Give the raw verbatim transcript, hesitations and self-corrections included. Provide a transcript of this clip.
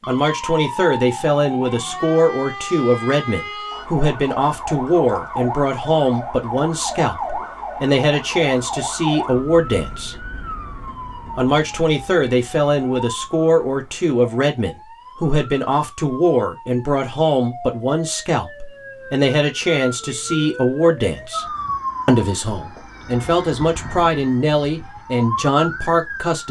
On March twenty-third, they fell in with a score or two of Redmen, who had been off to war and brought home but one scalp, and they had a chance to see a war dance. On March twenty-third, they fell in with a score or two of Redmen, who had been off to war and brought home but one scalp, and they had a chance to see a war dance of his home, and felt as much pride in Nellie and John Parke Custis